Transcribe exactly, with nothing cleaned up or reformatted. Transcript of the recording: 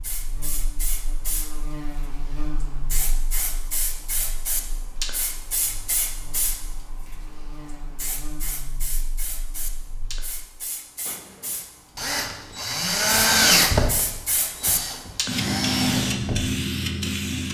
(no speech)